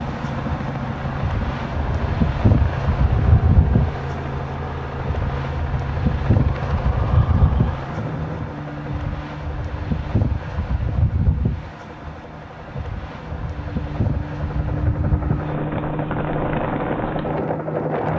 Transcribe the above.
(no speech)